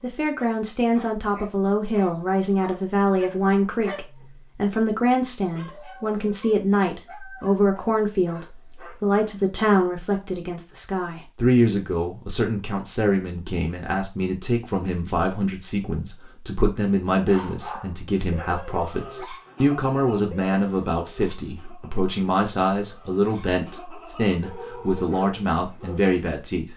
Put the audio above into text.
The fairground stands on top of a low hill rising out of the valley of Wine Creek, and from the grandstand one can see at night, over a cornfield, the lights of the town reflected against the sky. 3 years ago, a certain Count Seriman came and asked me to take from him 500 sequins, to put them in my business and to give him half profits. The newcomer was a man of about 50, approaching my size, a little bent, thin, with a large mouth and very bad teeth.